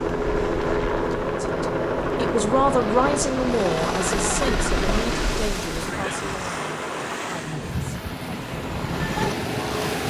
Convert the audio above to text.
It was rather rising the more as his sense of immediate danger was passing on.